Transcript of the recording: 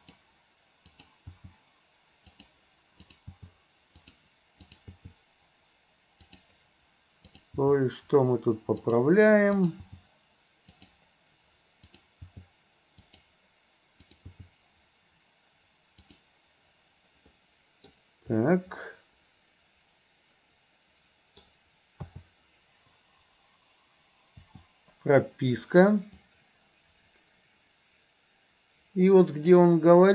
Что мы тут поправляем? Так. Прописка. И вот где он говорит.